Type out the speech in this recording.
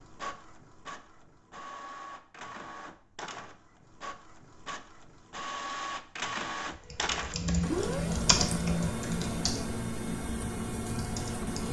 (no speech)